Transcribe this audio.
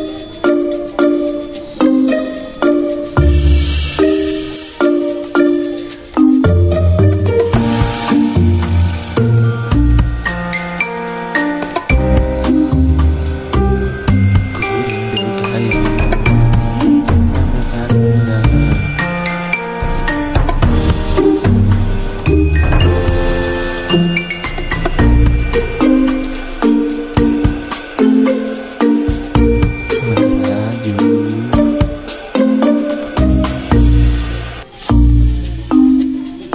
(no speech)